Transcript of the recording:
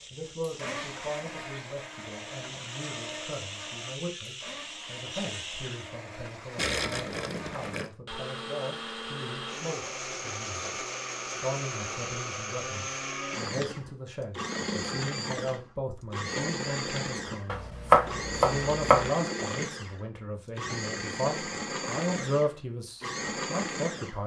This was actually fine if we rescued it and used its current as a witness and the penny used by the chemical and power of the current was to use smoke. Donning my weapons and weapons, I hastened to the shed and soon got out both my huge and tempest guns. In one of my last nights in the winter of 1885, I observed he was quite occupied